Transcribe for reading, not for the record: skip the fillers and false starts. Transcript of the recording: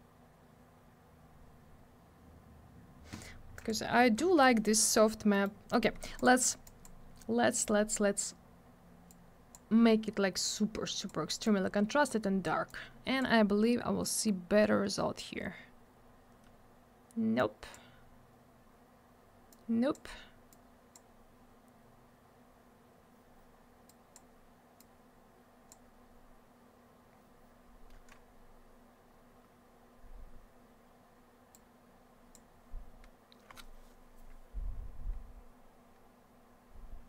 Because I do like this soft map. Okay, let's make it like super extremely contrasted and dark. And I believe I will see better result here. Nope. Nope.